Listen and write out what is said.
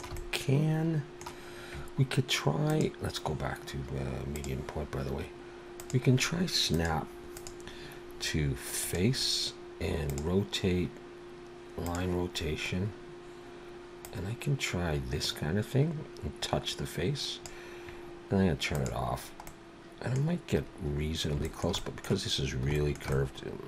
We could try, let's go back to median point, by the way. We can try snap to face and rotate, line rotation. And I can try this kind of thing and touch the face. And I'm going to turn it off. And I might get reasonably close, but because this is really curved,